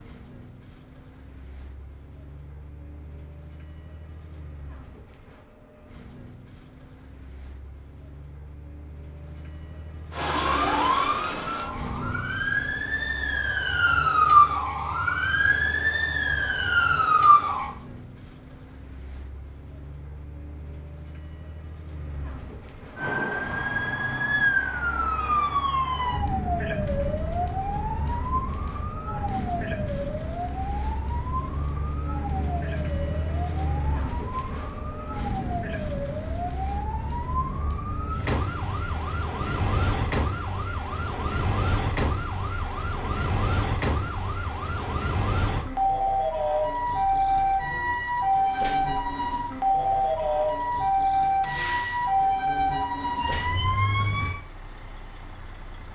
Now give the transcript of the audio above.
(no speech)